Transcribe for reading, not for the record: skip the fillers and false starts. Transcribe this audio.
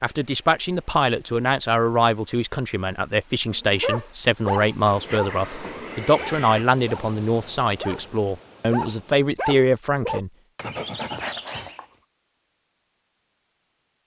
After dispatching the pilot to announce our arrival to his countrymen at their fishing station 7 or 8 miles further up, the Doctor and I landed upon the north side to explore. It was a favourite theory of Franklin